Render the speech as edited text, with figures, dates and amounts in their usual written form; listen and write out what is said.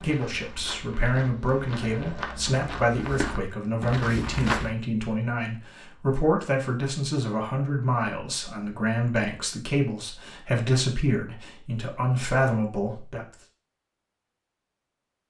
Cable ships repairing a broken cable snapped by the earthquake of November 18, 1929, report that for distances of 100 miles on the Grand Banks, the cables have disappeared into unfathomable depth.